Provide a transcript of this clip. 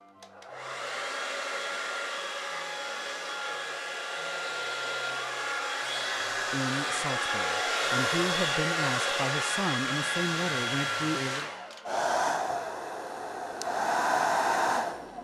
In Salzburg, and who had been asked by his son in the same letter when it grew